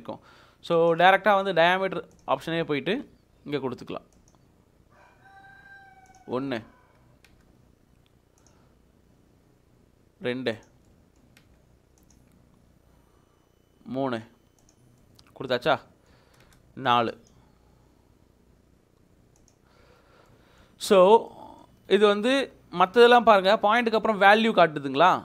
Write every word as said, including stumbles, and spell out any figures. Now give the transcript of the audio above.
இருக்கும். ஸோ டேரெக்டாக வந்து டயாமீட்டர் ஆப்ஷனே போயிட்டு இங்கே கொடுத்துக்கலாம். ஒன்று ரெண்டு மூணு கொடுத்தாச்சா, நாலு. ஸோ இது வந்து மற்றதெல்லாம் பாருங்கள், பாயிண்ட்டுக்கு அப்புறம் வேல்யூ காட்டுதுங்களா,